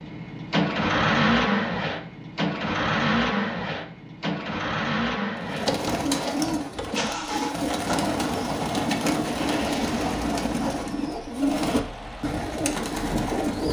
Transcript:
(no speech)